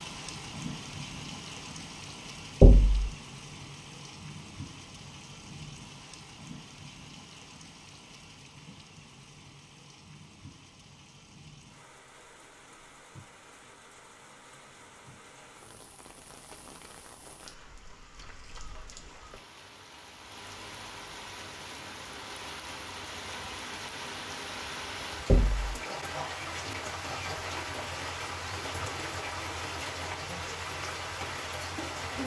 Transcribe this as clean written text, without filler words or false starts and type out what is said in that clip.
(no speech)